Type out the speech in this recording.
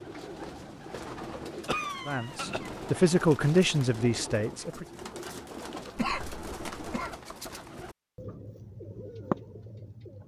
Plants. The physical conditions of these states are pretty...